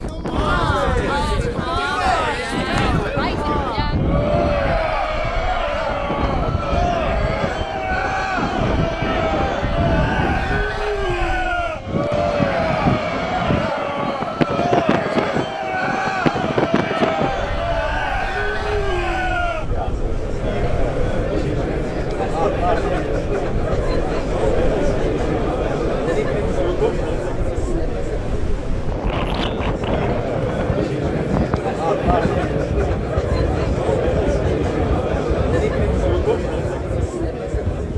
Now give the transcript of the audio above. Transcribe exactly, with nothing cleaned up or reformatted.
(no speech)